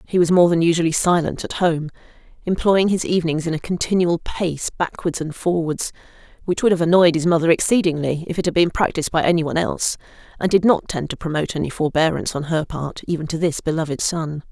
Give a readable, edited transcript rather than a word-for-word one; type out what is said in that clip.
He was more than usually silent at home, employing his evenings in a continual pace backwards and forwards, which would have annoyed his mother exceedingly if it had been practised by anyone else, and did not tend to promote any forbearance on her part, even to this beloved son.